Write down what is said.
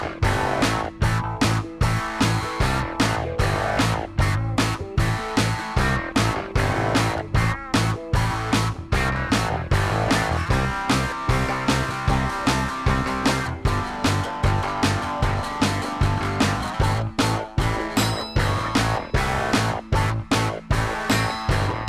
(no speech)